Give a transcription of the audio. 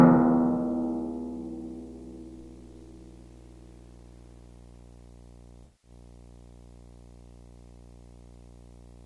(no speech)